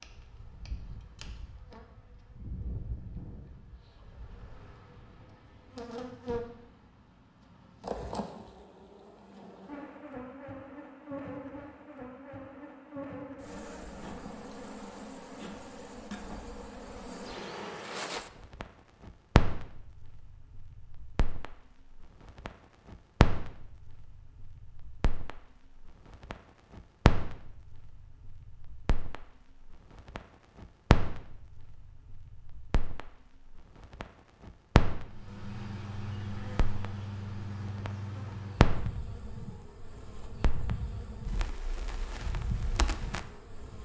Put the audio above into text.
(no speech)